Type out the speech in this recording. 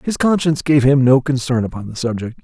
His conscience gave him no concern upon the subject.